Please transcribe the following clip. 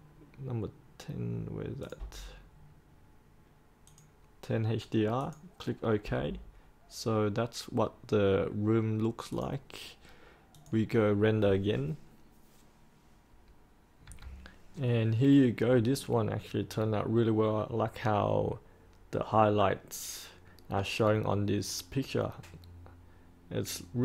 number 10, where is that? 10 HDR, click OK. So that's what the room looks like. We go render again. And here you go, this one actually turned out really well. I like how the highlights are showing on this picture. It's